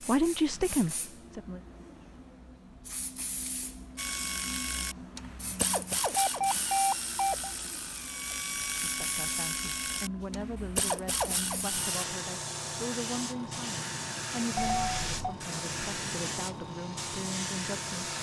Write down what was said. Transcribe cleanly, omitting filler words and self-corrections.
Why didn't you stick him? And whenever the little red pen flashed above her head, there was a wondering silence, and even after something that trusted with a doubt of her own experience and judgment.